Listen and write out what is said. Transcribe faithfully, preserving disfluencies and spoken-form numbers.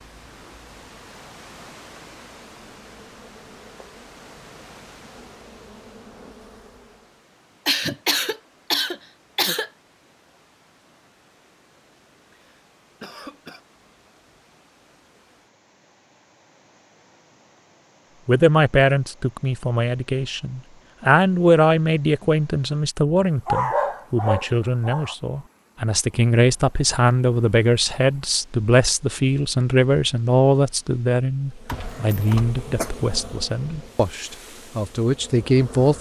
Whither my parents took me for my education, and where I made the acquaintance of Mister Warrington, whom my children never saw. And as the king raised up his hand over the beggars' heads to bless the fields and rivers and all that stood therein, I dreamed that the quest was ended. Washed, after which they came forth